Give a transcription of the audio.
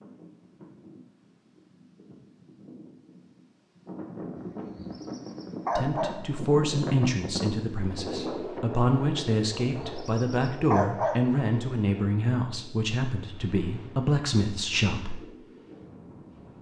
Attempt to force an entrance into the premises, upon which they escaped by the back door and ran to a neighboring house, which happened to be a blacksmith's shop.